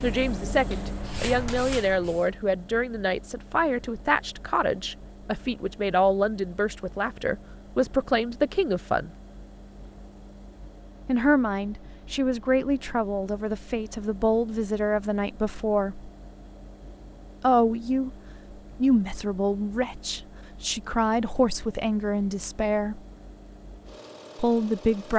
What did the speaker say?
Sir James II, a young millionaire lord who had during the night set fire to a thatched cottage, a feat which made all London burst with laughter, was proclaimed the king of fun. In her mind, she was greatly troubled over the fate of the bold visitor of the night before. "Oh, you miserable wretch!" she cried, hoarse with anger and despair. "Hold the big